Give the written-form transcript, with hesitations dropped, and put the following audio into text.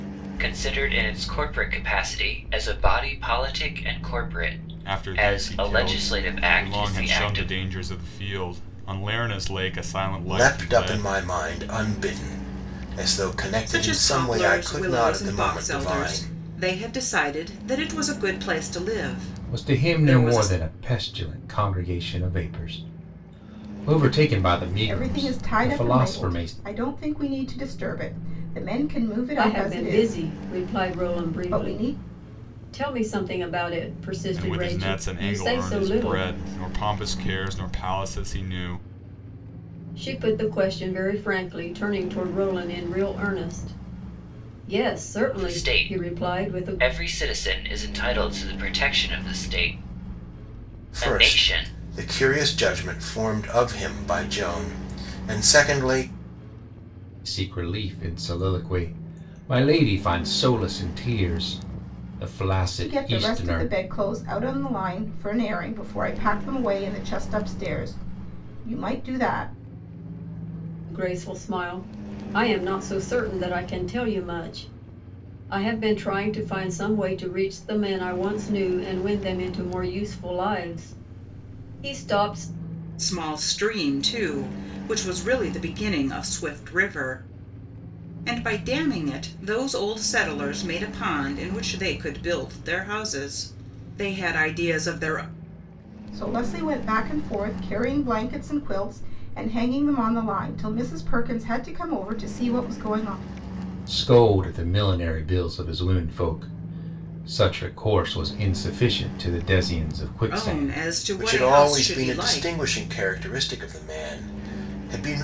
considered in its corporate capacity as a body politic and corporate, as a legislative act is the act of... Long had shunned the dangers of the field. On Larinna's lake, a silent life leapt up in my mind, unbidden, as though connected in some way I could not at the moment divine. They had decided that it was a good place to live. Was to him no more than a pestilent congregation of vapors. Overtaken by the meagers, everything is tied up and labeled. I don't think we need to disturb it. The men can move it up as it is. I have been busy, replied Roland briefly. But we need... Tell me something about it, persisted Rachel. And with his nets and angle earned so his bread, nor pompous cares, nor palaces he knew. She put the question very frankly, turning toward Roland in real earnest. Yes, certainly, state, he replied with a... Every citizen is entitled to the protection of the state. First, a nation. The curious judgment formed of him by Joan, and secondly... Seek relief in soliloquy. My lady finds solace in tears. The flaccid Easterner... Get the rest of the bedclothes out on the line for an airing before I pack them away in the chest upstairs. You might do that. A graceful smile. I am not so certain that I can tell you much. I have been trying to find some way to reach the men I once knew and win them into more useful lives. He stopped. Small stream, too, which was really the beginning of Swift River. And by damming it, those old settlers made a pond in which they could build their houses. They had ideas of their own. So Leslie went back and forth, carrying blankets and quilts, and hanging them on the line, till Mrs. Perkins had to come over to see what was going on. Scold at the millinery bills of his women folk. Such a course was insufficient to the Desians of Quicksand, which had always been a distinguishing characteristic of the man, had been